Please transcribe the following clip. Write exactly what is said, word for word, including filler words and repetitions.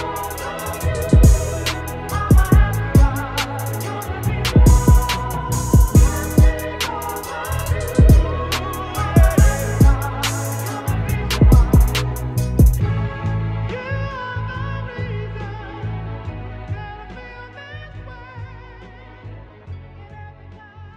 (no speech)